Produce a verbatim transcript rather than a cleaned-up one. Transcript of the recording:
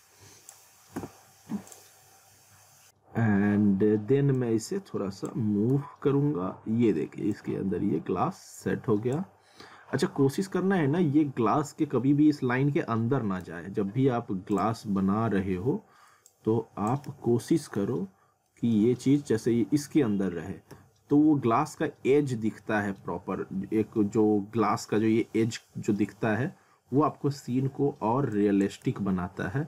And then मैं इसे थोड़ा सा मूव करूंगा। ये देखिए इसके अंदर ये ग्लास सेट हो गया। अच्छा, कोशिश करना है ना ये ग्लास के कभी भी इस लाइन के अंदर ना जाए। जब भी आप ग्लास बना रहे हो तो आप कोशिश करो कि ये चीज़ जैसे ये इसके अंदर रहे, तो वो ग्लास का एज दिखता है प्रॉपर, एक जो ग्लास का जो ये एज जो दिखता है वो आपको सीन को और रियलिस्टिक बनाता है।